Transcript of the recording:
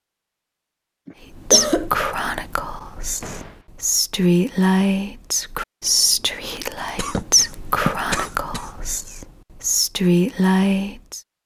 Chronicles. Streetlight Chronicles. Streetlight.